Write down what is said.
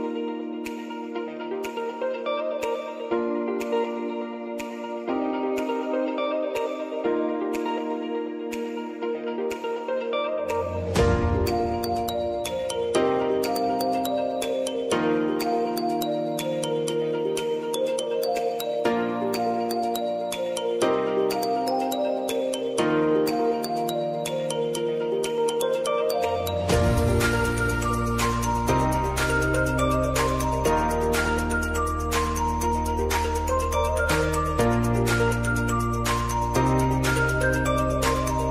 (no speech)